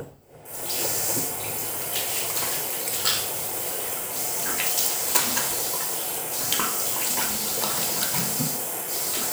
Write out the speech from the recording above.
(no speech)